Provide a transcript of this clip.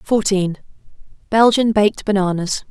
14. Belgian baked bananas.